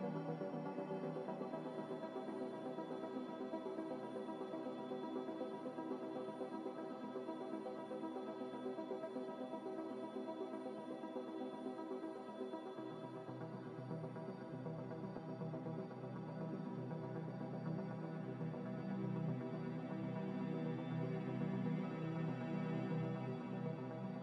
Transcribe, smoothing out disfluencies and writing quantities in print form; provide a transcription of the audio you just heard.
(no speech)